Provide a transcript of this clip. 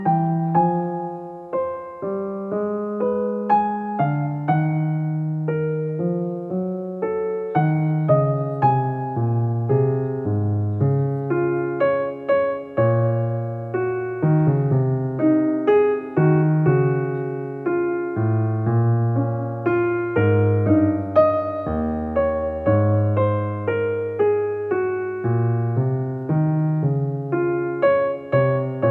(no speech)